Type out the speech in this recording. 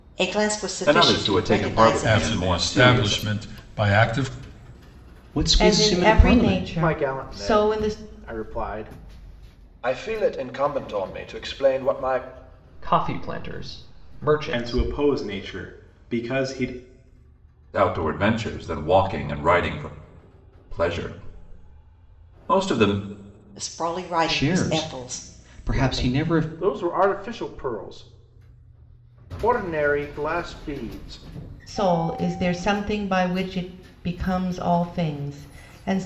A class was sufficient and others who had taken part in more establishment by active. What squeezes him in every nature, Mike Allen. So in this, I replied, I feel it incumbent on me to explain what my coffee planters, merchants, and to oppose nature, because he'd outdoor adventures than walking and riding for pleasure. Most of them sprawly riding apples. Perhaps he never. Those were artificial pearls. Ordinary glass beads. Soul, is there something by which it becomes all things?